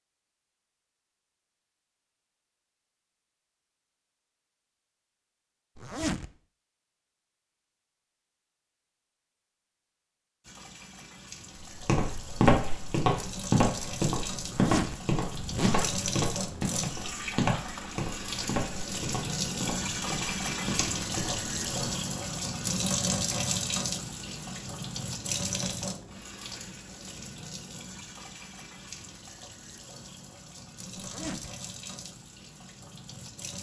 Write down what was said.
(no speech)